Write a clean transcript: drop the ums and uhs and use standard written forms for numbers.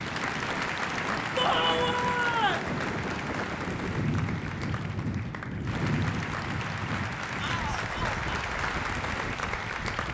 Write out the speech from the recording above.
(no speech)